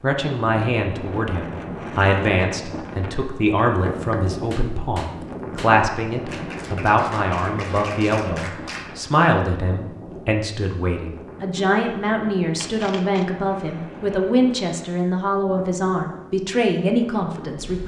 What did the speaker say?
Stretching my hand toward him, I advanced and took the armlet from his open palm, clasping it about my arm above the elbow, smiled at him, and stood waiting. A giant mountaineer stood on the bank above him, with a Winchester in the hollow of his arm, betraying any confidence